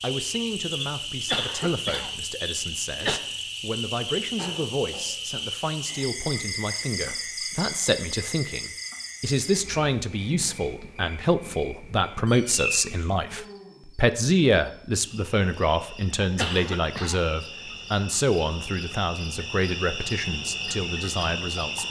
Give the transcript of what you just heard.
I was singing to the mouthpiece of a telephone, Mr. Edison says, when the vibrations of the voice sent the fine steel point into my finger. That set me to thinking. It is this trying to be useful and helpful that promotes us in life. Petsia, lisped the phonograph in tones of ladylike reserve, and so on through the thousands of graded repetitions till the desired results